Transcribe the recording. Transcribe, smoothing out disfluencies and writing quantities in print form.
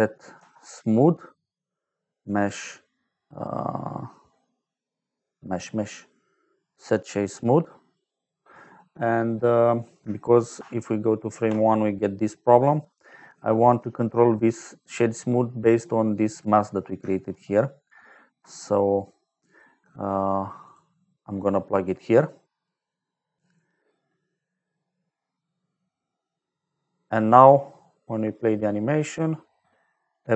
with smooth mesh, set shade smooth. And because if we go to frame 1 we get this problem, I want to control this shade smooth based on this mask that we created here. So I'm gonna plug it here, and now when we play the animation,